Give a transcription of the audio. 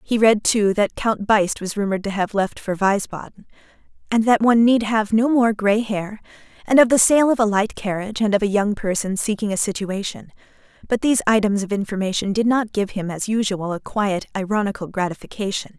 He read, too, that Count Beist was rumored to have left for Wiesbaden, and that one need have no more grey hair, and of the sale of a light carriage and of a young person seeking a situation. But these items of information did not give him, as usual, a quiet, ironical gratification.